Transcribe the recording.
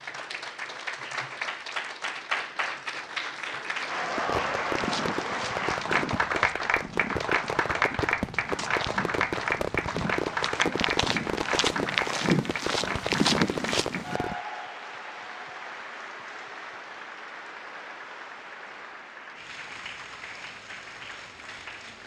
(no speech)